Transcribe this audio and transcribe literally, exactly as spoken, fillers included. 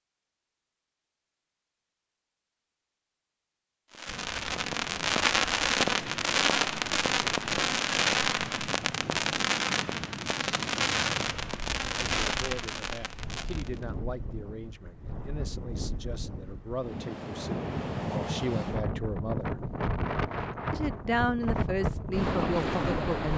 Avoided the bat. Kitty did not like the arrangement and innocently suggested that her brother take her seat while she went back to her mother. Put it down in the first leaf of your pocketbook and